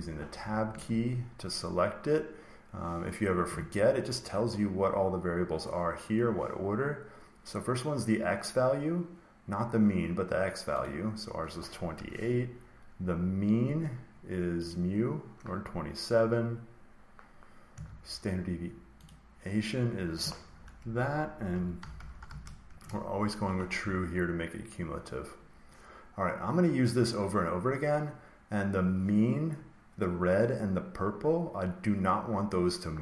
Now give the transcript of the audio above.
using the tab key to select it. If you ever forget, it just tells you what all the variables are here, what order. So first one's the x value, not the mean, but the x value. So ours is 28. The mean is mu, or 27. Standard deviation is that, and we're always going with true here to make it cumulative. All right, I'm going to use this over and over again, and the mean, the red and the purple, I do not want those to